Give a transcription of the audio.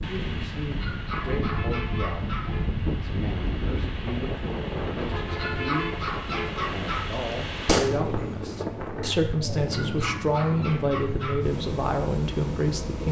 You see, today more reality. It's a man persecuted just as he and a doll carried out. Circumstances which strongly invited the natives of Ireland to embrace the